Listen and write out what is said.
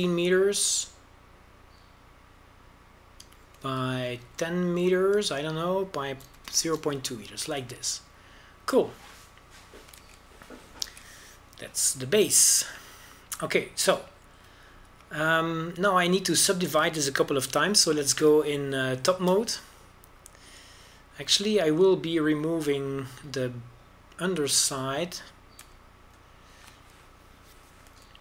meters by 10 meters, I don't know, by 0.2 meters, like this. Cool. That's the base. Okay, so now I need to subdivide this a couple of times, so let's go in top mode. Actually, I will be removing the underside